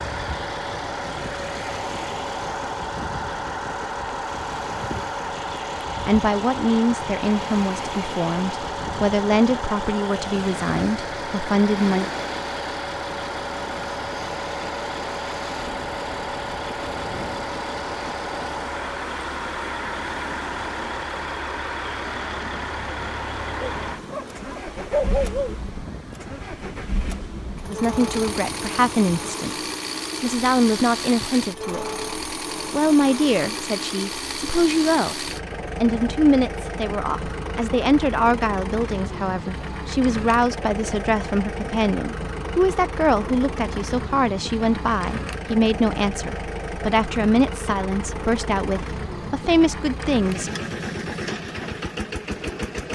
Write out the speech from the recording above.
and by what means their income was to be formed, whether landed property were to be resigned or funded money. There's nothing to regret for half an instant. Mrs. Allen was not inattentive to it. "Well, my dear," said she, "suppose you go." And in 2 minutes they were off. As they entered Argyle Buildings, however, she was roused by this address from her companion. "Who is that girl who looked at you so hard as she went by?" He made no answer, but after a minute's silence burst out with, "A famous good thing, Miss